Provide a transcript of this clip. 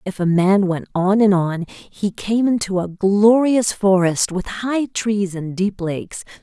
If a man went on, he came into a glorious forest with high trees and deep lakes,